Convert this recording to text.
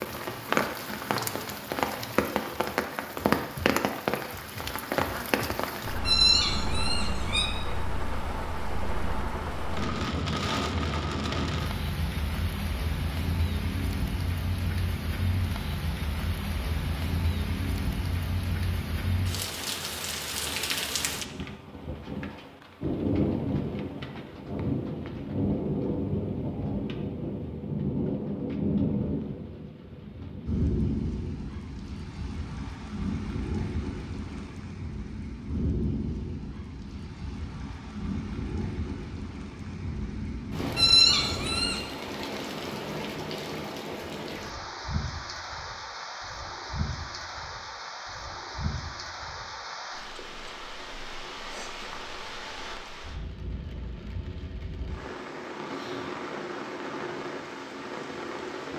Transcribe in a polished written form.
(no speech)